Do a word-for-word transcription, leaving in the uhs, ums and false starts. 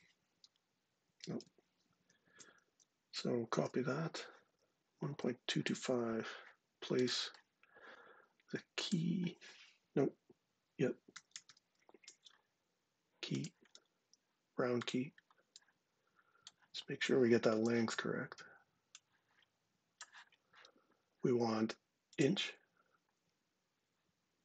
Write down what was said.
So copy that, one point two two five, place the key, no, yep, key, round key. Let's make sure we get that length correct. We want inch,